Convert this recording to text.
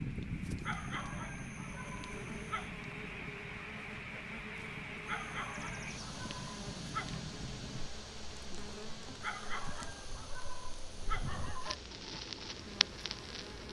(no speech)